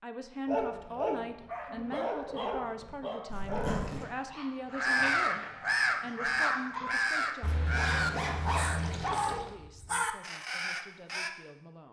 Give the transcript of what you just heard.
I was handcuffed all night and manacled to the bars part of the time for asking the others how they were, and was threatened with a straitjacket. Police, the presence of Mr. Dudley Field Malone.